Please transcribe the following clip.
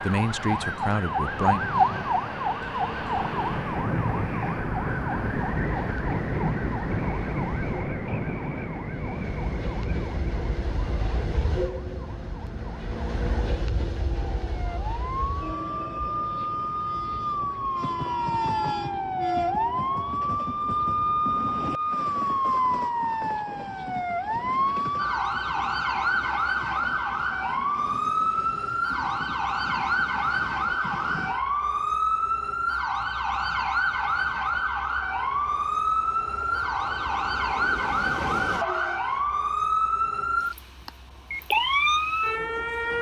The main streets are crowded with bright